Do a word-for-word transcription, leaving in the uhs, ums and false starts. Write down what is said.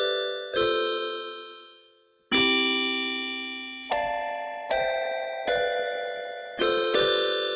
(no speech)